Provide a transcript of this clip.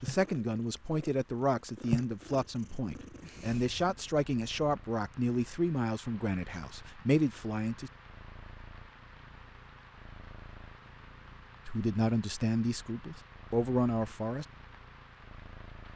The second gun was pointed at the rocks at the end of Flotsam Point, and the shot striking a sharp rock nearly 3 miles from Granite House made it fly into... Who did not understand these scruples? Overrun our forest?